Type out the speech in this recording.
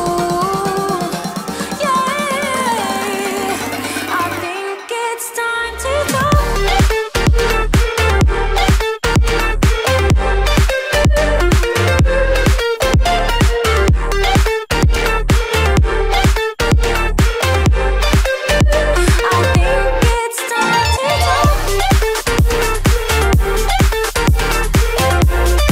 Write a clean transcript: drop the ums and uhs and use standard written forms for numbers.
(no speech)